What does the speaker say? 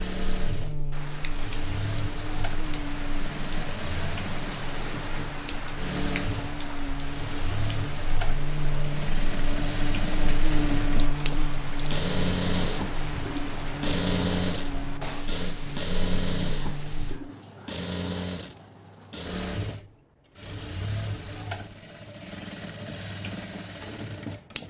(no speech)